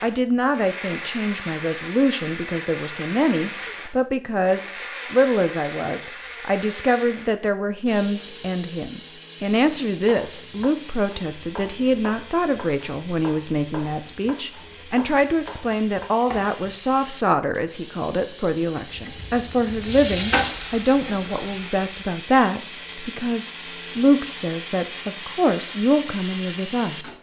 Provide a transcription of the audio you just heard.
I did not, I think, change my resolution because there were so many, but because, little as I was, I discovered that there were hymns and hymns. In answer to this, Luke protested that he had not thought of Rachel when he was making that speech, and tried to explain that all that was soft solder, as he called it, for the election. As for her living, I don't know what will be best about that, because Luke says that, of course, you'll come and live with us.